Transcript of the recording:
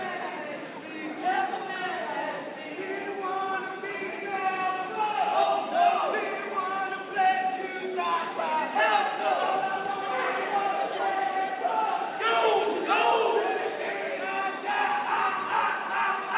(no speech)